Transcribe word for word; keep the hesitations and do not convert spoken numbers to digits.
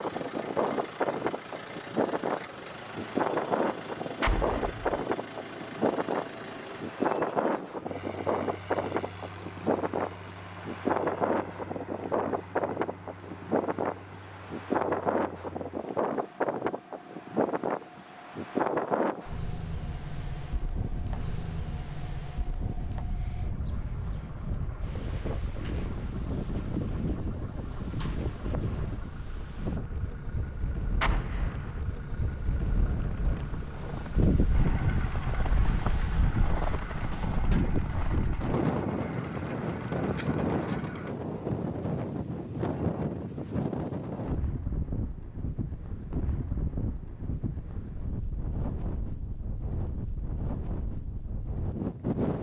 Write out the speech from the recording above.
(no speech)